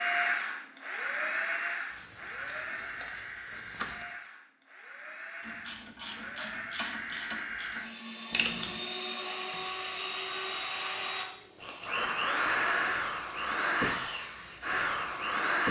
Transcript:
(no speech)